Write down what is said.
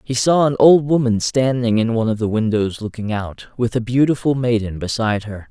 He saw an old woman standing in one of the windows looking out, with a beautiful maiden beside her.